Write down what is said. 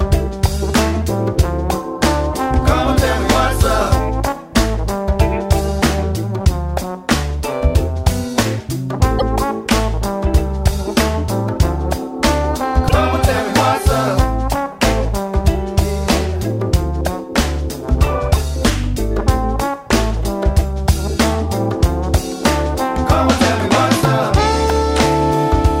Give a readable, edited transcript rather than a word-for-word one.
(no speech)